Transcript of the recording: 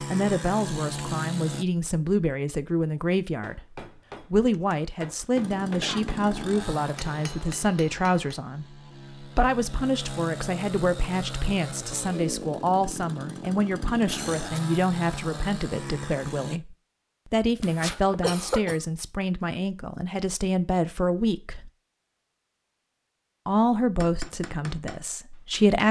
Annetta Bell's worst crime was eating some blueberries that grew in the graveyard. Willie White had slid down the sheep house roof a lot of times with his Sunday trousers on. But I was punished for it because I had to wear patched pants to Sunday school all summer, and when you're punished for a thing, you don't have to repent of it, declared Willie. That evening I fell downstairs and sprained my ankle and had to stay in bed for a week. All her boasts had come to this. She had